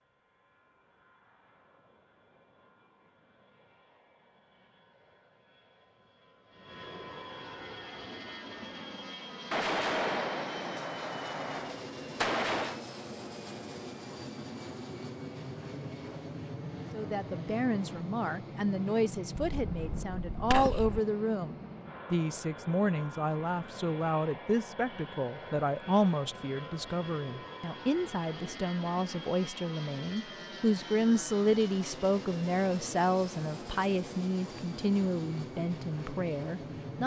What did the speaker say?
So that the Baron's remark and the noise his foot had made sounded all over the room. These 6 mornings I laughed so loud at this spectacle that I almost feared discovery. Now inside the stone walls of Oyster-le-Main, whose grim solidity spoke of narrow cells and of pious knees continually bent in prayer,